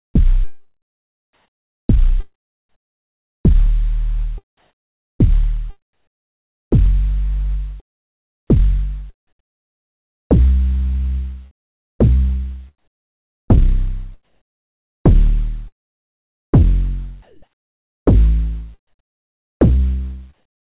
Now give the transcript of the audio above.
(no speech)